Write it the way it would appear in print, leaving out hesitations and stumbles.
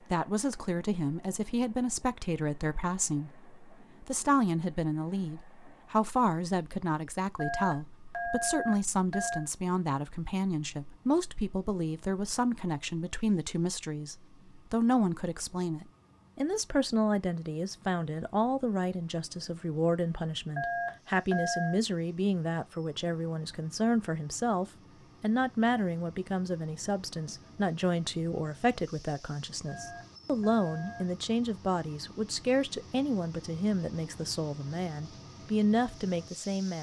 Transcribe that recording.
That was as clear to him as if he had been a spectator at their passing. The stallion had been in the lead. How far, Zeb could not exactly tell, but certainly some distance beyond that of companionship. Most people believed there was some connection between the two mysteries, though no one could explain it. In this personal identity is founded all the right and justice of reward and punishment, happiness and misery being that for which everyone is concerned for himself, and not mattering what becomes of any substance not joined to or affected with that consciousness. Alone, in the change of bodies, would scarce to anyone but to him that makes the soul the man, be enough to make the same man